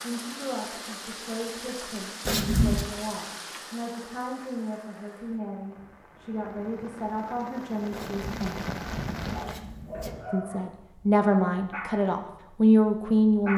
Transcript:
When she grew up, she persuaded her prince to go to war, and as the time drew near for her to be married, she got ready to set off on her journey to his country. And said, "Never mind, cut it off. When you are queen, you will